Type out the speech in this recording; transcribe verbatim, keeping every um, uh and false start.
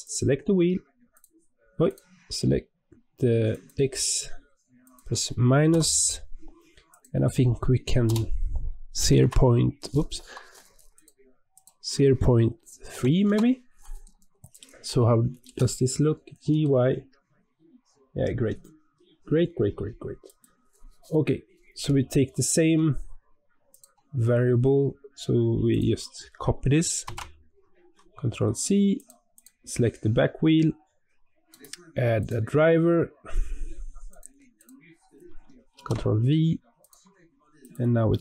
select the wheel. Oh, select the X plus minus, and I think we can zero point oops zero point three maybe. So how does this look? G Y. Yeah, great, great, great, great, great. Okay, so we take the same variable, so we just copy this, Control C, select the back wheel, add a driver, Control V, and now we